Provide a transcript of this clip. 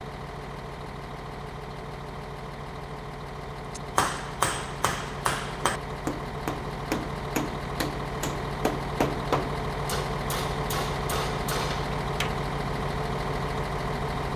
(no speech)